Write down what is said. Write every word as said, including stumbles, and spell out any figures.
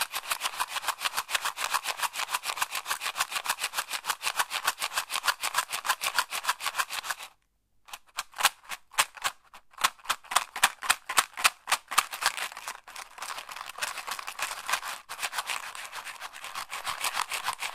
(no speech)